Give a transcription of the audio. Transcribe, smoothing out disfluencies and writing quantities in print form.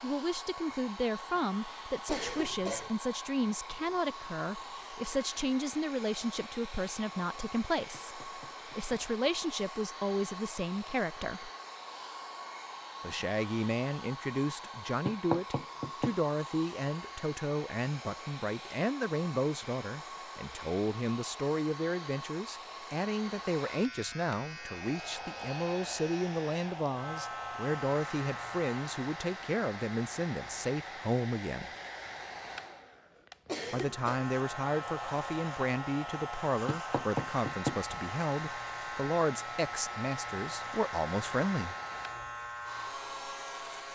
you will wish to conclude therefrom that such wishes and such dreams cannot occur if such changes in the relationship to a person have not taken place, if such relationship was always of the same character. The Shaggy Man introduced Johnny Dooit to Dorothy and Toto and Button-Bright and the Rainbow's Daughter, and told him the story of their adventures, adding that they were anxious now to reach the Emerald City in the Land of Oz, where Dorothy had friends who would take care of them and send them safe home again. By the time they retired for coffee and brandy to the parlor where the conference was to be held, the Lord's ex-masters were almost friendly.